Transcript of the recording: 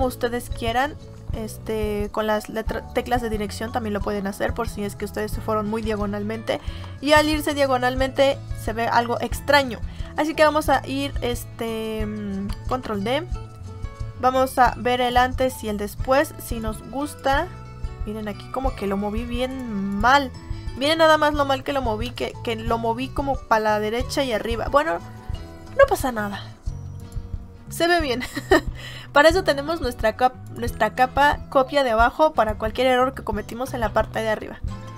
ustedes quieran. Con las teclas de dirección también lo pueden hacer por si es que ustedes se fueron muy diagonalmente y al irse diagonalmente se ve algo extraño. Así que vamos a ir control D. Vamos a ver el antes y el después si nos gusta. Miren aquí como que lo moví bien mal. Miren nada más lo mal que lo moví, que lo moví como para la derecha y arriba. Bueno, no pasa nada. Se ve bien. Para eso tenemos nuestra capa copia de abajo para cualquier error que cometimos en la parte de arriba.